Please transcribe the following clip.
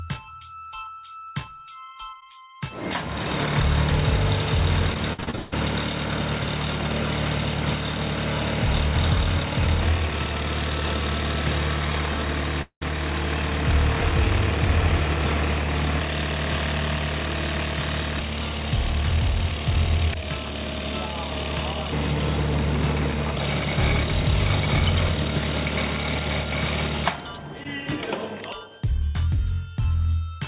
(no speech)